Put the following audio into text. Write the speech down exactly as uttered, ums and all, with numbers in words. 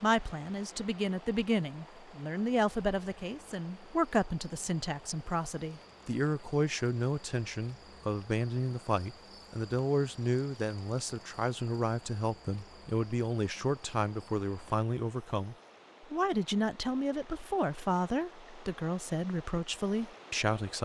My plan is to begin at the beginning, learn the alphabet of the case, and work up into the syntax and prosody. The Iroquois showed no intention of abandoning the fight, and the Delawares knew that unless their tribesmen arrived to help them, it would be only a short time before they were finally overcome. "Why did you not tell me of it before, Father?" the girl said reproachfully. Shout excitedly.